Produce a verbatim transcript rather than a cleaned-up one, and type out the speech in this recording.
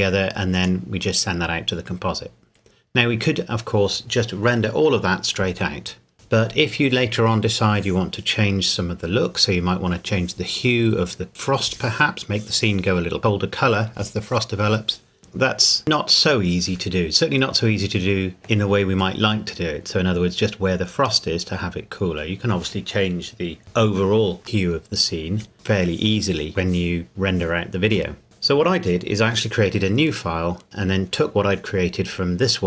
together, and then we just send that out to the composite. Now we could of course just render all of that straight out, but if you later on decide you want to change some of the look, so you might want to change the hue of the frost, perhaps make the scene go a little colder colour as the frost develops, that's not so easy to do. It's certainly not so easy to do in the way we might like to do it. So in other words, just where the frost is to have it cooler. You can obviously change the overall hue of the scene fairly easily when you render out the video. So what I did is I actually created a new file and then took what I'd created from this